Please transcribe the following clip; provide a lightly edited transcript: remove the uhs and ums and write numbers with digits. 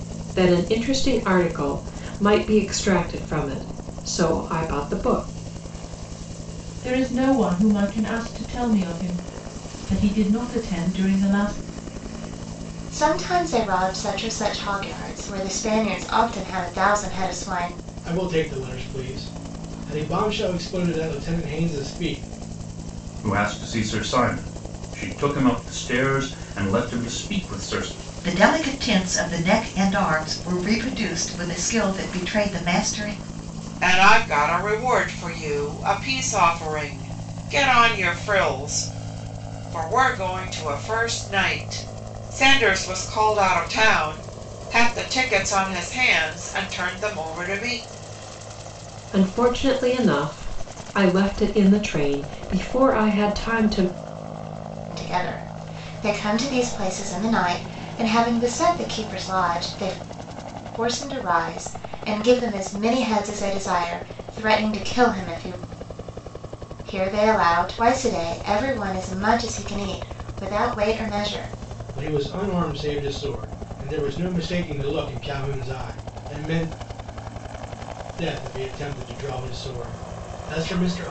that an interesting article might be extracted from it, so I bought the book. There is no one whom I can ask to tell me of him, but he did not attend during the last... Sometimes they robbed such or such hog yards, where the Spaniards often had 1,000 head of swine. I will take the letters, please. And a bombshell exploded at Lieutenant Haynes's feet. Who asked to see Sir Simon. She took him up the stairs and left him to speak with Sir Simon. The delicate tints of the neck and arms were reproduced with a skill that betrayed the mastery. And I've got a reward for you, a peace offering. Get on your frills, for we're going to a first night. Sanders was called out of town, had the tickets on his hands, and turned them over to me. Unfortunately enough, I left it in the train before I had time to... Together. They come to these places in the night, and having beset the keeper's lodge, they force him to rise, and give them as many heads as they desire, threatening to kill him if he... Here they allow, twice a day, everyone as much as he can eat, without weight or measure. But he was unarmed save his sword, and there was no mistaking the look in Calhoun's eye. It meant death if he attempted to draw his sword. As for Mr.